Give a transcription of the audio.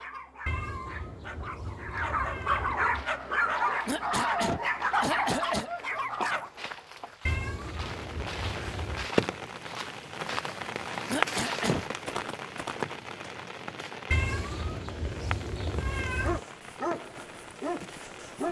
(no speech)